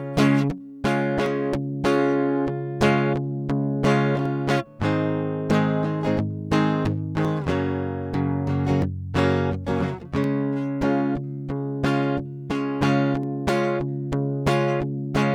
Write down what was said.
(no speech)